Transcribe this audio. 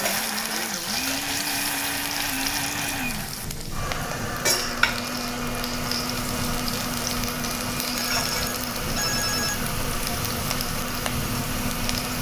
(no speech)